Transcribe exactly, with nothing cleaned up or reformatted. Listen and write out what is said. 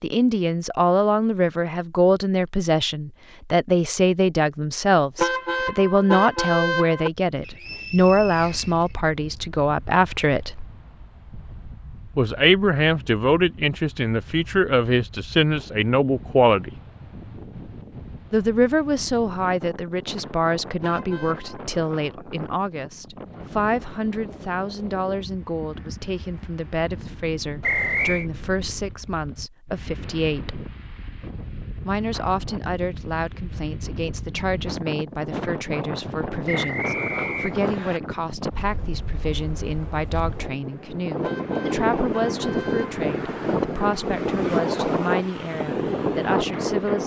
The Indians all along the river have gold in their possession that they say they dug themselves, but they will not tell where they get it, nor allow small parties to go up after it. Was Abraham's devoted interest in the future of his descendants a noble quality? Though the river was so high that the richest bars could not be worked till late in August, five hundred thousand dollars in gold was taken from the bed of the Fraser during the first six months of fifty-eight. Miners often uttered loud complaints against the charges made by the fur traders for provisions, forgetting what it cost to pack these provisions in by dog train and canoe. The trapper was to the fur trade what the prospector was to the mining era that ushered civilization